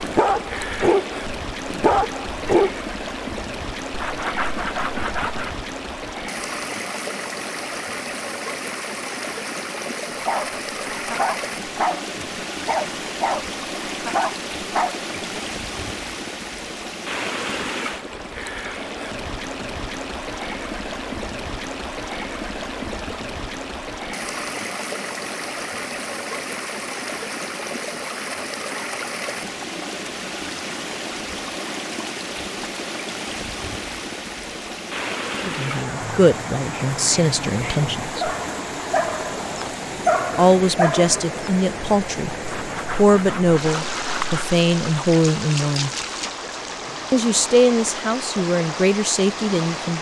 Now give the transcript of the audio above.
Good rather than sinister intentions. All was majestic and yet paltry, poor but noble, profane and holy in one. As you stay in this house, you are in greater safety than you can